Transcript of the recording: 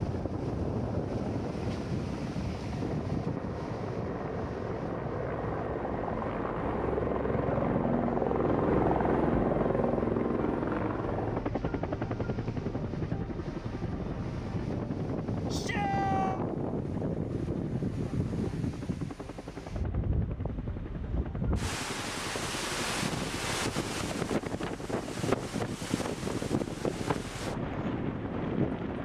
(no speech)